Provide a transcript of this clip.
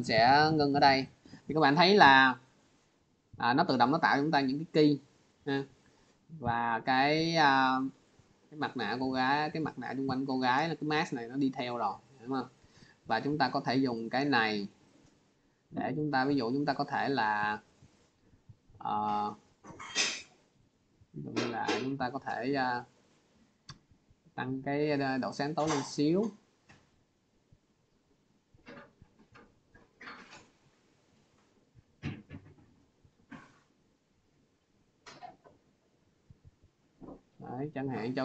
sẽ ngưng ở đây. Thì các bạn thấy là nó tự động nó tạo cho chúng ta những cái key ha. Và cái mặt nạ cô gái, cái mặt nạ xung quanh cô gái là cái mask này nó đi theo rồi, đúng không? Và chúng ta có thể dùng cái này để chúng ta, ví dụ chúng ta có thể là ví dụ như là chúng ta có thể tăng cái độ sáng tối lên xíu. Đấy, chẳng hạn cho